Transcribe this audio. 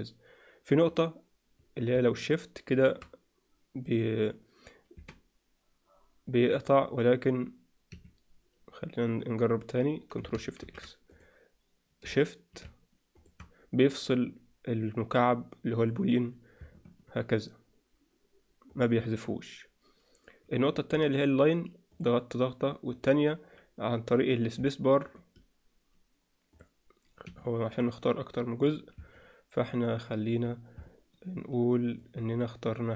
في نقطة اللي هي لو شيفت كده بيقطع، ولكن خلينا نجرب تاني. كنترول شيفت اكس، شيفت بيفصل المكعب اللي هو البولين هكذا، ما بيحذفوش. النقطة التانية اللي هي اللاين، ضغطت ضغطة، والتانية عن طريق السبيس بار. هو عشان نختار اكتر من جزء، فاحنا خلينا نقول اننا اخترنا